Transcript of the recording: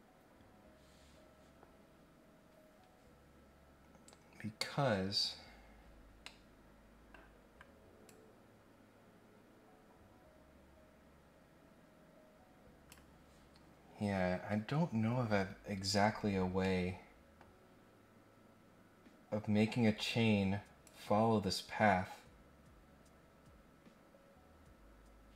Because yeah, I don't know of exactly a way of making a chain follow this path